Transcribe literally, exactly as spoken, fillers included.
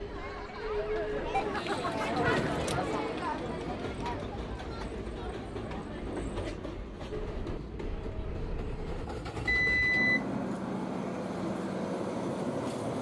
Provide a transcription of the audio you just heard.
(no speech)